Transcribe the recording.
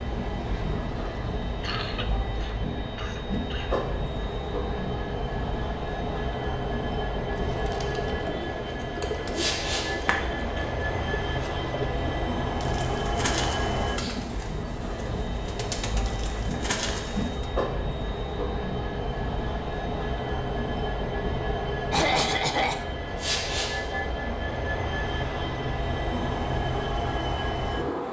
(no speech)